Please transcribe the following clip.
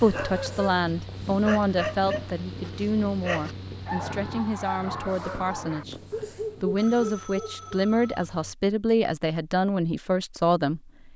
Both touched the land. Onawandah felt that he could do no more, and stretching his arms toward the parsonage, the windows of which glimmered as hospitably as they had done when he first saw them,